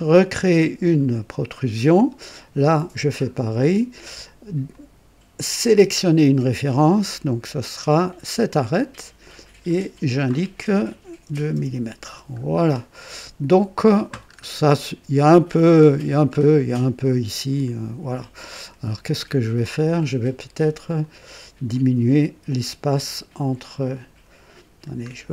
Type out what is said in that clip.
recréer une protrusion. Là, je fais pareil. Sélectionner une référence, donc ce sera cette arête, et j'indique 2 mm. Voilà. Donc, ça, il y a un peu ici. Voilà. Alors, qu'est-ce que je vais faire? Je vais peut-être diminuer l'espace entre... Attendez, je vais